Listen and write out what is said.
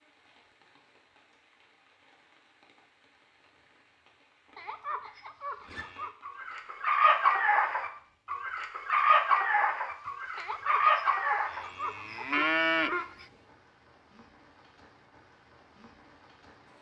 (no speech)